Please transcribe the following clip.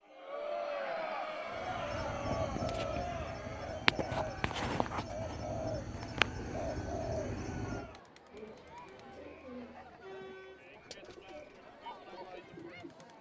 (no speech)